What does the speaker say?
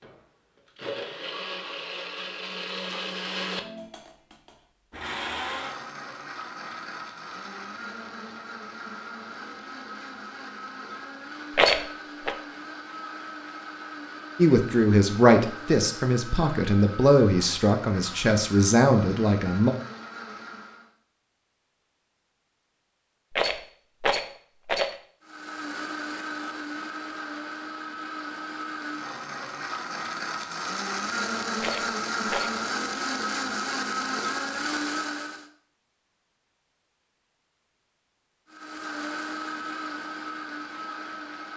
He withdrew his right fist from his pocket, and the blow he struck on his chest resounded like a